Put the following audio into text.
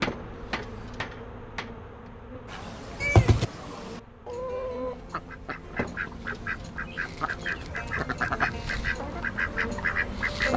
(no speech)